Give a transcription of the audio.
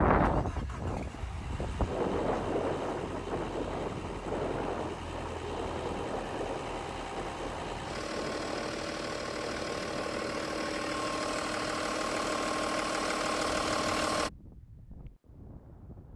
(no speech)